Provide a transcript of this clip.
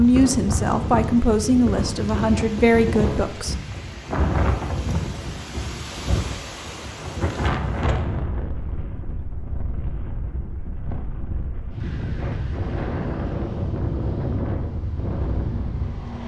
amuse himself by composing a list of 100 very good books.